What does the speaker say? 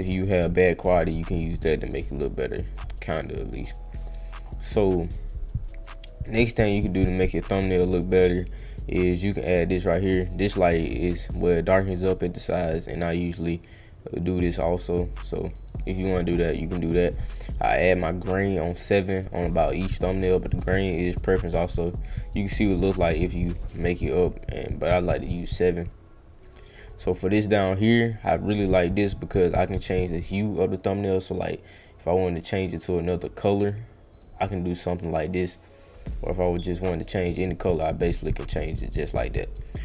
If you have bad quality, you can use that to make it look better, kinda at least. So next thing you can do to make your thumbnail look better is you can add this right here. This light is where it darkens up at the sides, and I usually do this also. So if you want to do that, you can do that. I add my grain on 7 on about each thumbnail, but the grain is preference also. You can see what it looks like if you make it up, but I like to use 7. So for this down here, I really like this because I can change the hue of the thumbnail. So like if I wanted to change it to another color, I can do something like this. Or if I would just want to change any color, I basically can change it just like that.